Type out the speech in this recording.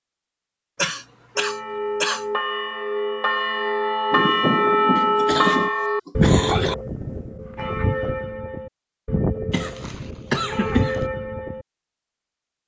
(no speech)